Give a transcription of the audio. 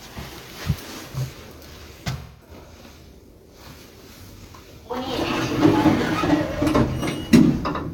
(no speech)